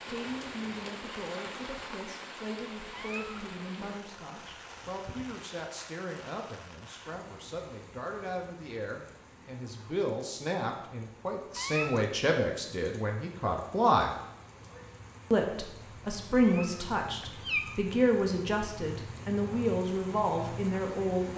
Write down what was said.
Katie immediately prepared for the kiss flavored with cold cream and butterscotch. While Peter sat staring up at him, Scrapper suddenly darted out into the air, and his bill snapped in quite the same way Chebec's did when he caught a fly. Flipped, a spring was touched, the gear was adjusted, and the wheels revolved in their old